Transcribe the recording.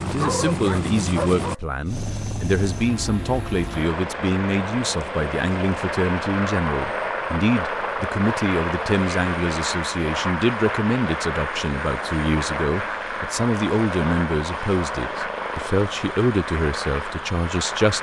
It is a simple and easy work plan, and there has been some talk lately of its being made use of by the angling fraternity in general. Indeed, the committee of the Thames Anglers Association did recommend its adoption about 2 years ago, but some of the older members opposed it. They felt she owed it to herself to charge us just